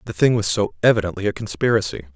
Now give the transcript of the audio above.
The thing was so evidently a conspiracy.